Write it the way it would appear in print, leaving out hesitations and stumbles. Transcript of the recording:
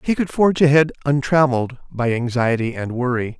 he could forge ahead untraveled by anxiety and worry.